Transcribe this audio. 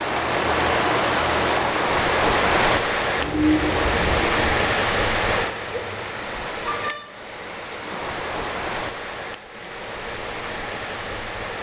(no speech)